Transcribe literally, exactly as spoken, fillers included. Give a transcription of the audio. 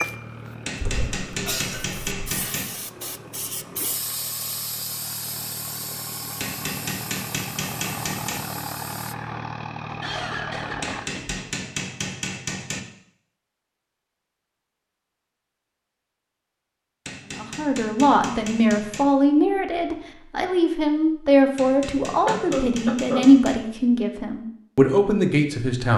Harder lot than mere folly merited. I leave him, therefore, to all the pity that anybody can give him. Would open the gates of his town